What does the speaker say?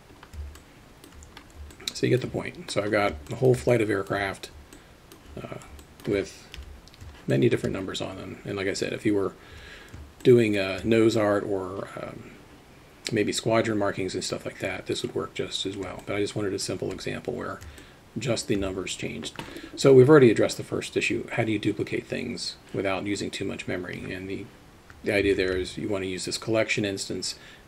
So you get the point. So I've got a whole flight of aircraft with many different numbers on them. And like I said, if you were doing nose art or maybe squadron markings and stuff like that, this would work just as well. But I just wanted a simple example where just the numbers changed. So we've already addressed the first issue. How do you duplicate things without using too much memory? And the idea there is you want to use this collection instance